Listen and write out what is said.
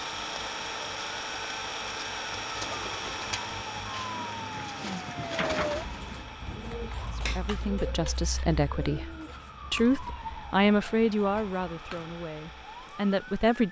Everything but justice and equity. Truth, I am afraid you are rather thrown away, and that with every